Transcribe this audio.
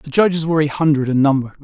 The judges were 100 in number.